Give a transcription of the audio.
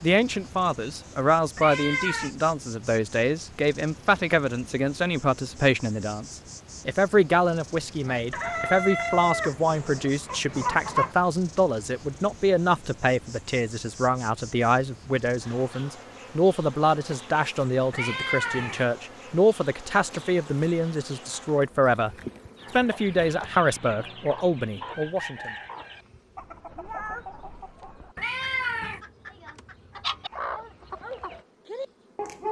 The ancient fathers, aroused by the indecent dances of those days, gave emphatic evidence against any participation in the dance. If every gallon of whiskey made, if every flask of wine produced should be taxed $1,000, it would not be enough to pay for the tears it has wrung out of the eyes of widows and orphans, nor for the blood it has dashed on the altars of the Christian Church, nor for the catastrophe of the millions it has destroyed forever. Spend a few days at Harrisburg, or Albany, or Washington.